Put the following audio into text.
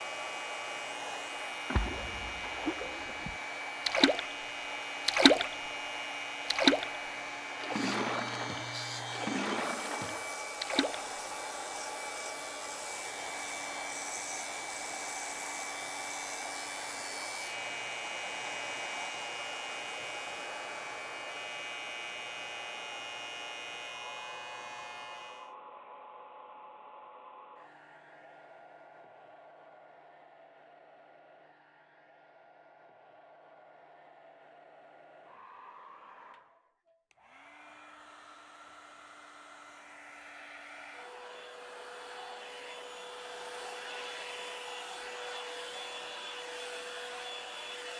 (no speech)